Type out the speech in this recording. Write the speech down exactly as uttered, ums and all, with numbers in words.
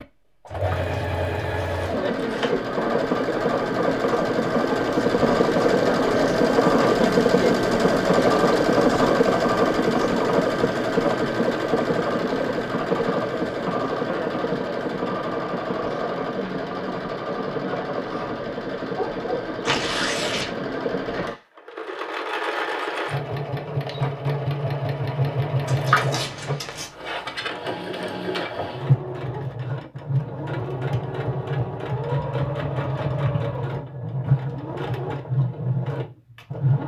(no speech)